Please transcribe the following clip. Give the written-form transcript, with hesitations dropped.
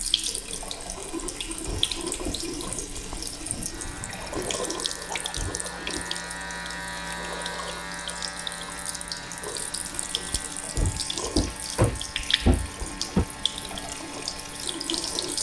(no speech)